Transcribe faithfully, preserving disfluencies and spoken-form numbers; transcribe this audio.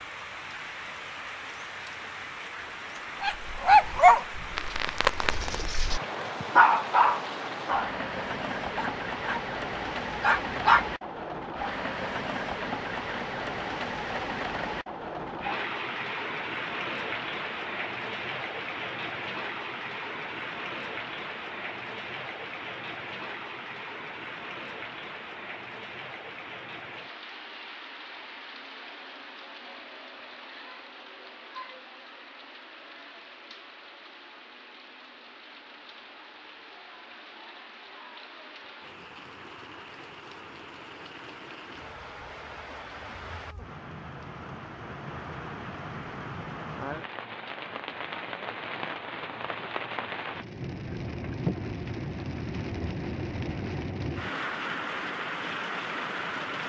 (no speech)